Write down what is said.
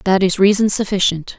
That is reason sufficient.